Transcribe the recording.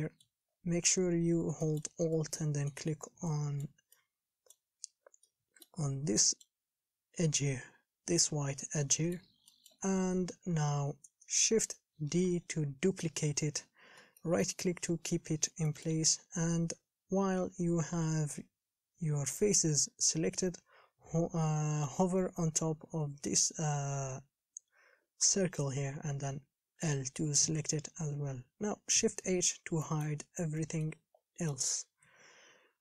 make sure you hold Alt and then click on this edge here, this white edge here, and now Shift D to duplicate it, right click to keep it in place, and while you have your faces selected, hover on top of this circle here and then L to select it as well. Now Shift H to hide everything else.